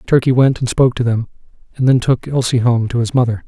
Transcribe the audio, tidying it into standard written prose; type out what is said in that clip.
Turkey went and spoke to them, and then took Elsie home to his mother.